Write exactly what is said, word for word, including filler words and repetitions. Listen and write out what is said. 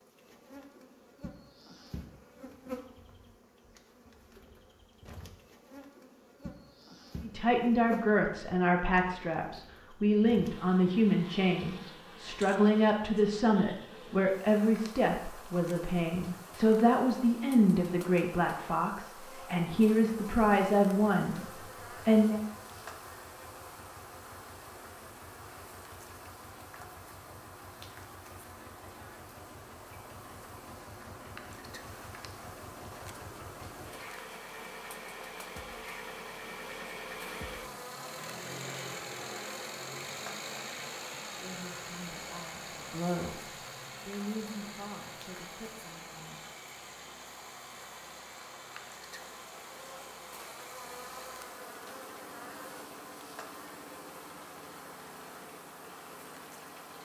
We tightened our girths and our pack straps. We linked on the human chain, struggling up to the summit where every step was a pain. So that was the end of the great black fox, and here is the prize I've won. And blow. They're moving far to the pits I fall.